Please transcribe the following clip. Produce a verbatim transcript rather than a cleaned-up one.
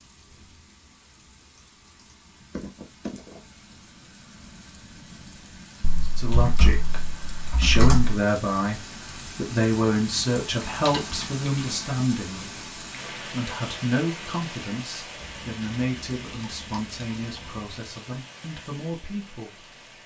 To logic, showing thereby that they were in search of helps for the understanding, and had no confidence in the native and spontaneous process of them, and for more people.